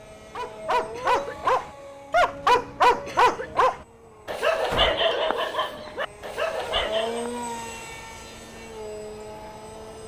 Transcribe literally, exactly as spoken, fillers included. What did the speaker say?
(no speech)